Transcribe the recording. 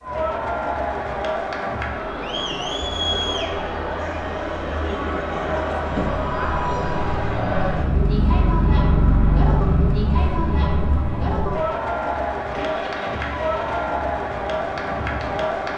(no speech)